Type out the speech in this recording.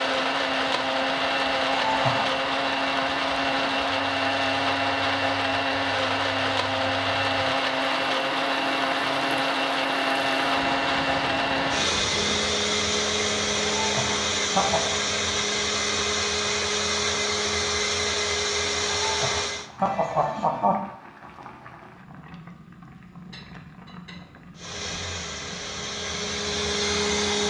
(no speech)